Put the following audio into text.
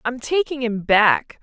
I'm taking him back.